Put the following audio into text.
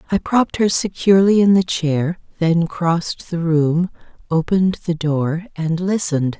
I propped her securely in the chair, then crossed the room, opened the door, and listened.